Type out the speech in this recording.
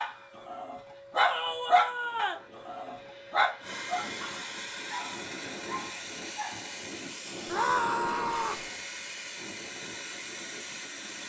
(no speech)